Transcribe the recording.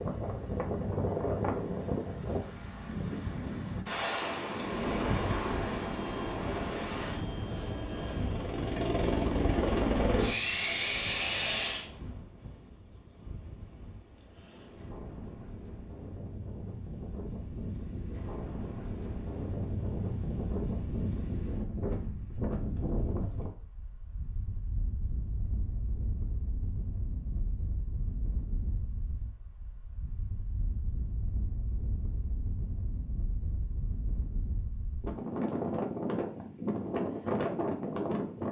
(no speech)